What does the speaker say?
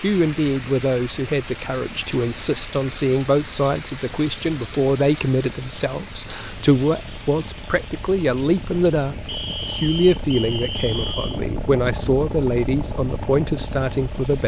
Few indeed were those who had the courage to insist on seeing both sides of the question before they committed themselves to what was practically a leap in the dark. Peculiar feeling that came upon me when I saw the ladies on the point of starting for the